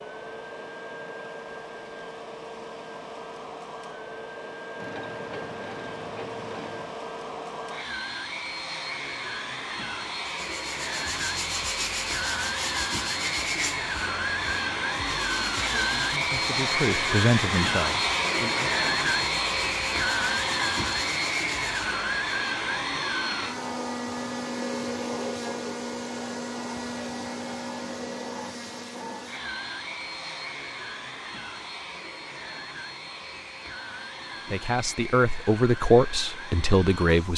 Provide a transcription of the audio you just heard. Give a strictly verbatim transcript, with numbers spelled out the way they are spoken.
Truth presented themselves. They cast the earth over the corpse until the grave was